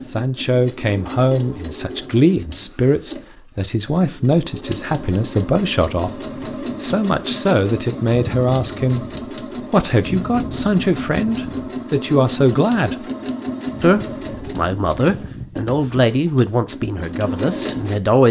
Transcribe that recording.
Sancho came home in such glee and spirits that his wife noticed his happiness a bow shot off, so much so that it made her ask him, "What have you got, Sancho friend, that you are so glad?" "Sir, my mother, an old lady who had once been her governess, and had always